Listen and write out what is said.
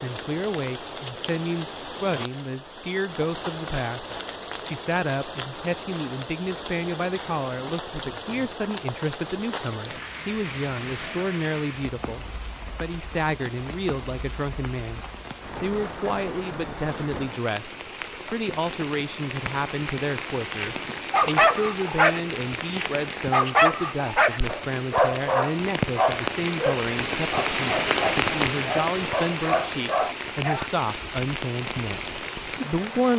then clear awake and sending strutting the dear ghosts of the past. She sat up, and catching the indignant spaniel by the collar, looked with a queer sudden interest at the newcomer. He was young, extraordinarily beautiful, but he staggered and reeled like a drunken man. They were quietly but definitely dressed. Pretty alterations had happened to their tortures. A silver band and deep red stones built the dust of Miss Scramlett's hair, and a necklace of the same colourings kept it peace between her jolly sunburnt cheek and her soft untanned neck. The worn